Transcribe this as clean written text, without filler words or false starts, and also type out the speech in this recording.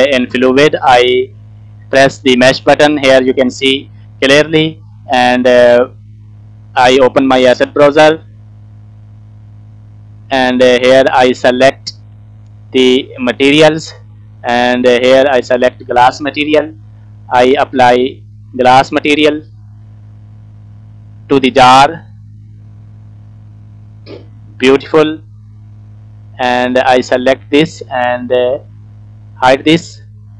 in Fluid. I press the mesh button. Here you can see clearly, and I open my asset browser, and here I select the materials, and here I select glass material. I apply glass material to the jar. Beautiful. And I select this and hide this.